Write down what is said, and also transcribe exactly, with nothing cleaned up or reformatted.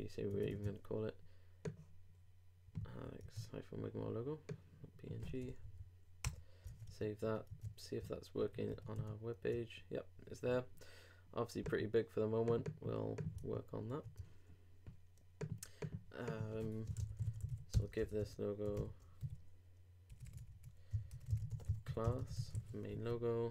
You say we're even going to call it Alex-Wigmore logo, P N G. Save that, see if that's working on our web page. Yep, it's there. Obviously pretty big for the moment. We'll work on that. Um, so we'll give this logo class main logo.